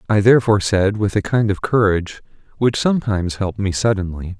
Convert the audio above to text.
I therefore said with a kind of courage, which sometimes helped me suddenly,